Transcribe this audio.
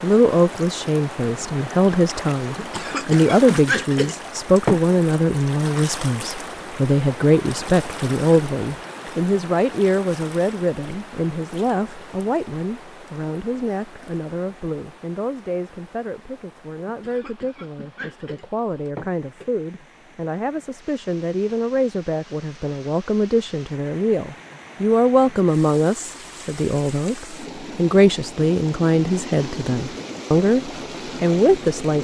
The little oak was shamefaced and held his tongue, and the other big trees spoke to one another in low whispers, for they had great respect for the old one. In his right ear was a red ribbon, in his left a white one, around his neck another of blue. In those days Confederate pickets were not very particular as to the quality or kind of food, and I have a suspicion that even a razorback would have been a welcome addition to their meal. "You are welcome among us," said the old oak, and graciously inclined his head to them. And with this length